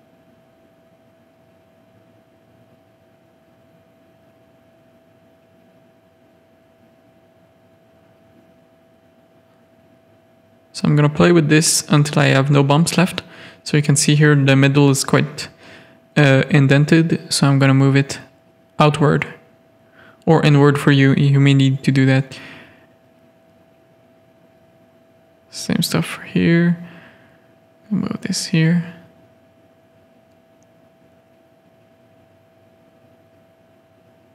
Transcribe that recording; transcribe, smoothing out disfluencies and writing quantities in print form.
So I'm going to play with this until I have no bumps left. So you can see here the middle is quite indented. So I'm going to move it outward or inward for you. You may need to do that. Same stuff for here. Move this here.